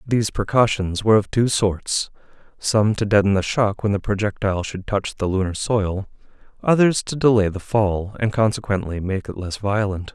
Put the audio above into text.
These precautions were of two sorts, some to deaden the shock when the projectile should touch the lunar soil, others to delay the fall and consequently make it less violent.